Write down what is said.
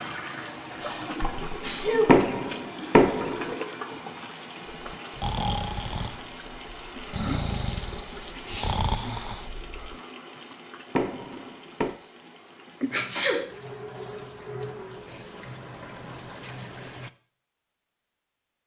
(no speech)